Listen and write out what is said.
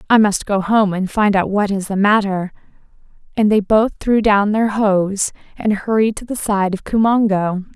I must go home and find out what is the matter." And they both threw down their hoes and hurried to the side of Kumongo